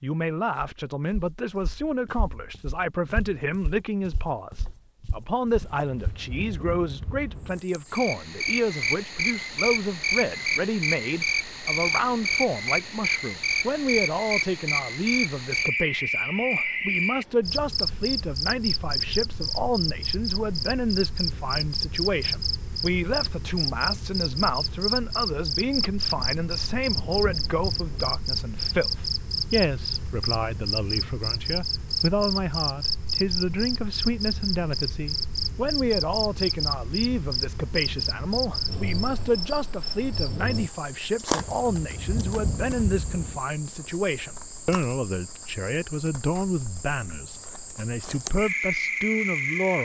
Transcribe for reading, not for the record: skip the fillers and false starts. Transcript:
You may laugh, gentlemen, but this was soon accomplished, as I prevented him licking his paws. Upon this island of cheese grows great plenty of corn, the ears of which produce loaves of bread, ready made, of a round form like mushrooms. When we had all taken our leave of this capacious animal, we mustered just a fleet of 95 ships of all nations who had been in this confined situation. We left the 2 masts in his mouth to prevent others being confined in the same horrid gulf of darkness and filth. Yes, replied the lovely Fragrantia, with all my heart. 'Tis the drink of sweetness and delicacy. When we had all taken our leave of this capacious animal, we mustered just a fleet of 95 ships of all nations who had been in this confined situation. The sternum of the chariot was adorned with banners, and a superb festoon of laurel